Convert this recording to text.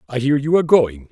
I hear you are going.